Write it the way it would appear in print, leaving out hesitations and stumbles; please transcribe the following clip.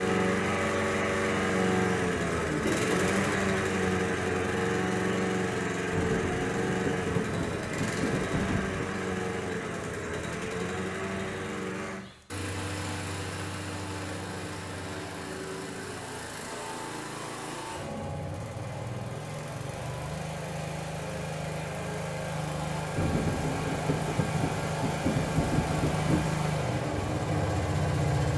(no speech)